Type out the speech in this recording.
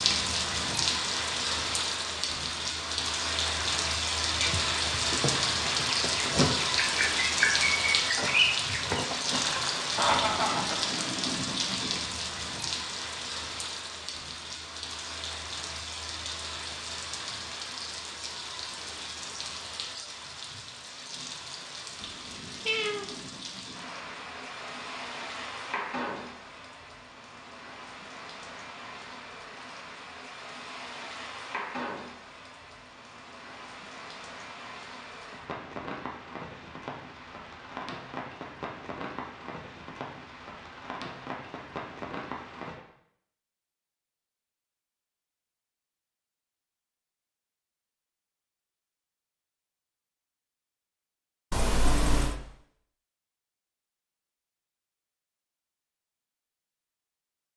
(no speech)